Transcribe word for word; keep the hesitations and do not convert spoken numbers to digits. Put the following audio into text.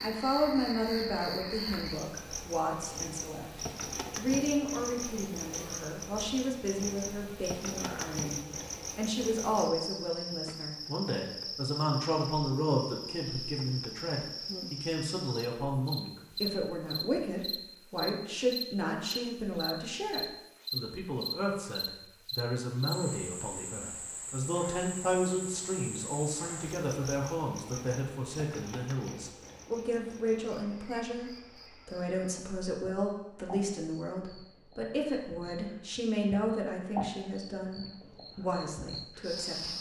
I followed my mother about with the hymn book, Watts and Select, reading or repeating them to her while she was busy with her baking or ironing, and she was always a willing listener. One day, as a man trod upon the road that Kib had given him to tread, hmm. he came suddenly upon Monk. If it were not wicked, why should not she have been allowed to share it? And the people of earth said, there is a melody upon the earth, as though ten thousand streams all sang together for their homes that they had forsaken in the hills. Will give Rachel any pleasure, though I don't suppose it will, the least in the world. But if it would, she may know that I think she has done wisely to accept it.